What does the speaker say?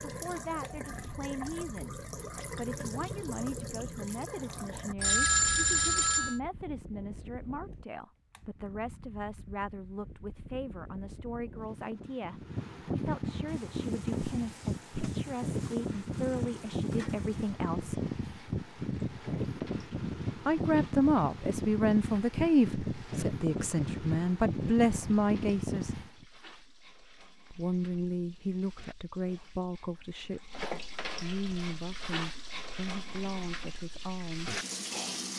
Before that, they're just plain heathen. But if you want your money to go to a Methodist missionary, you can give it to the Methodist minister at Markdale. But the rest of us rather looked with favor on the Story Girl's idea. We felt sure that she would do penance as picturesquely and thoroughly as she did everything else. "I grabbed them up as we ran from the cave," said the eccentric man, "but bless my gazers." Wonderingly, he looked at the great bulk of the ship, looming above him, and he glanced at his arms.